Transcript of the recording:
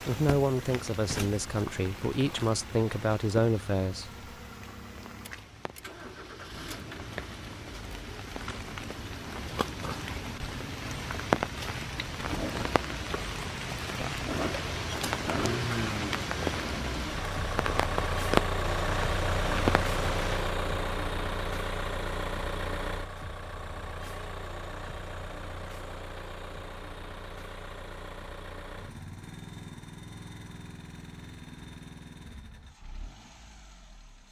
If no one thinks of us in this country, for each must think about his own affairs.